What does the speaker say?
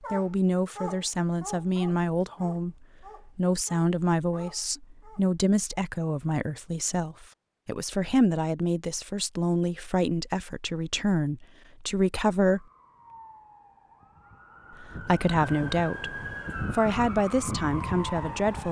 There will be no further semblance of me in my old home, no sound of my voice, no dimmest echo of my earthly self. It was for him that I had made this first lonely, frightened effort to return, to recover. I could have no doubt, for I had by this time come to have a dreadful